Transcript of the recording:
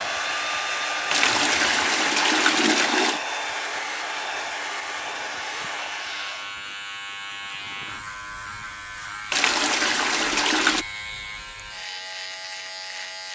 (no speech)